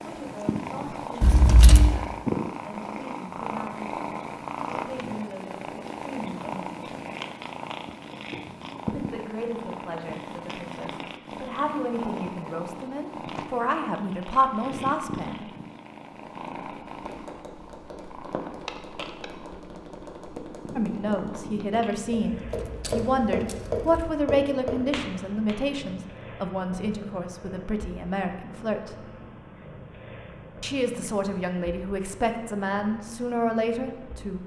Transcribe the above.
Have you anything you can roast them in? For I have neither pot nor saucepan. Hermit knows he had ever seen. He wondered what were the regular conditions and limitations of one's intercourse with a pretty American flirt. She is the sort of young lady who expects a man, sooner or later, to